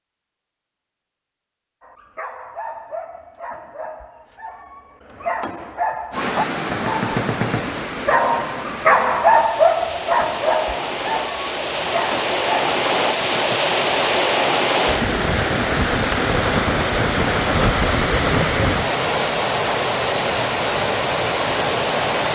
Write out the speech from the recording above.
(no speech)